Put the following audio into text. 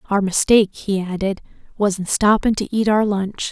Our mistake, he added, was in stopping to eat our lunch.